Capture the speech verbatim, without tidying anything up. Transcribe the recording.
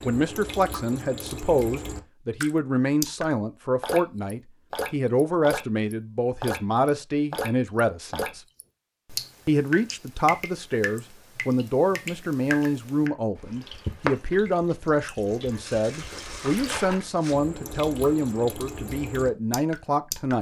When Mister Flexen had supposed that he would remain silent for a fortnight, he had overestimated both his modesty and his reticence. He had reached the top of the stairs when the door of Mister Manley's room opened. He appeared on the threshold and said, "Will you send someone to tell William Roper to be here at nine o'clock tonight?"